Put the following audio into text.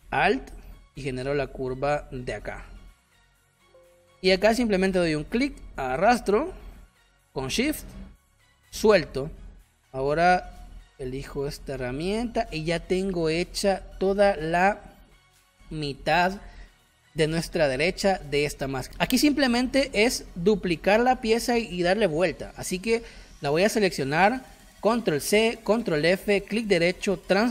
Alt y genero la curva de acá. Y acá simplemente doy un clic, arrastro con Shift, suelto. Ahora elijo esta herramienta y ya tengo hecha toda la mitad de nuestra derecha de esta máscara. Aquí simplemente es duplicar la pieza y darle vuelta. Así que la voy a seleccionar, Control C, Control F, clic derecho,